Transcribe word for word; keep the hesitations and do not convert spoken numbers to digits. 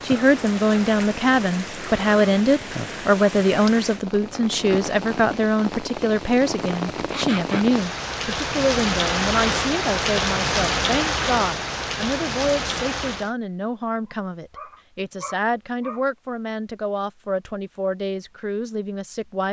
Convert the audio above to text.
She heard them going down the cabin, but how it ended, or whether the owners of the boots and shoes ever got their own particular pairs again, she never knew. I took to the window, and when I see it I say to myself, thank God! Another voyage safely done and no harm come of it. It's a sad kind of work for a man to go off for a twenty-four days' cruise leaving a sick wife